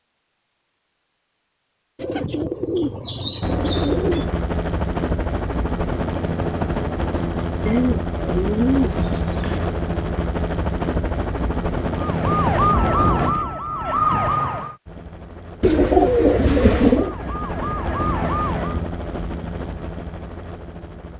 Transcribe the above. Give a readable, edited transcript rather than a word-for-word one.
(no speech)